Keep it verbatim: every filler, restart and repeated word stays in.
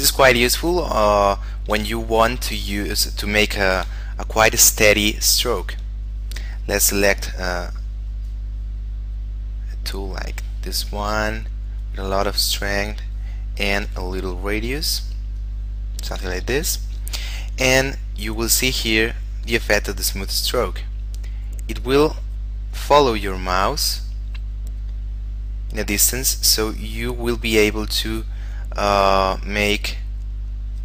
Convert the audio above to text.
This is quite useful uh, when you want to use to make a, a quite steady stroke. Let's select uh, a tool like this one with a lot of strength and a little radius, something like this, and you will see here the effect of the smooth stroke. It will follow your mouse in a distance, so you will be able to uh, make